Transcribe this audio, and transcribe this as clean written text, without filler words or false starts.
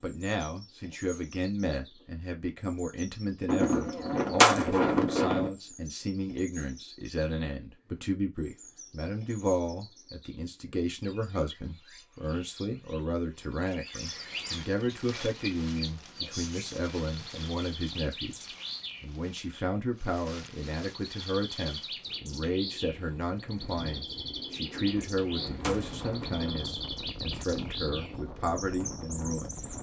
But now, since you have again met, and have become more intimate than ever, all my hope from silence and seeming ignorance is at an end. But to be brief, Madame Duval, at the instigation of her husband, earnestly, or rather tyrannically, endeavoured to effect a union between Miss Evelyn and one of his nephews; and when she found her power inadequate to her attempt, enraged at her non-compliance, she treated her with the grossest unkindness, and threatened her with poverty and ruin.